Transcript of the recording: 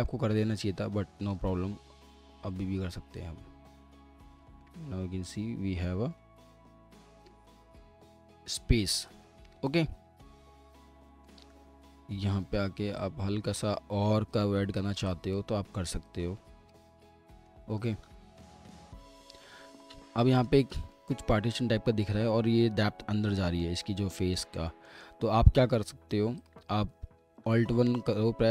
आपको कर देना चाहिए था, बट नो प्रॉब्लम, अभी भी कर सकते हैं हम। Now you can see we have a space. Okay, यहाँ पे आके आप हल्का सा और कर्व ऐड करना चाहते हो तो आप कर सकते हो। ओके, अब यहाँ पे कुछ पार्टीशन टाइप का दिख रहा है और ये डेप्थ अंदर जा रही है इसकी जो फेस का, तो आप क्या कर सकते हो, आप Alt 1 करो प्रेस